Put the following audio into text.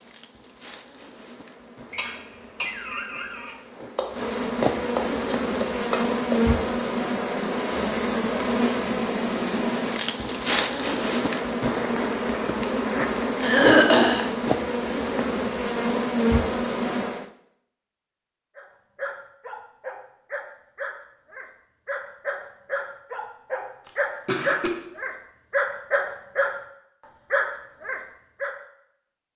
(no speech)